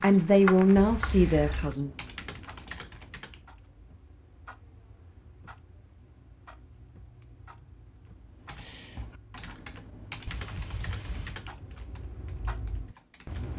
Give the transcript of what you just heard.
And they will now see their cousin.